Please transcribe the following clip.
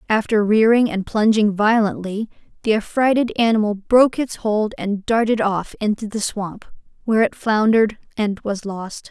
After rearing and plunging violently, the affrighted animal broke its hold and darted off into the swamp, where it floundered and was lost.